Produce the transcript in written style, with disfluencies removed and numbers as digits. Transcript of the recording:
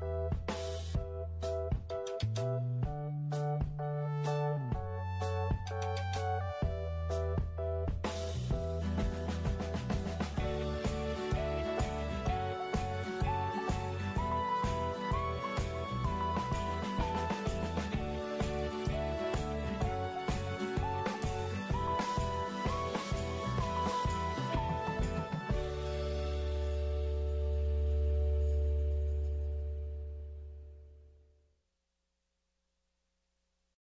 (no speech)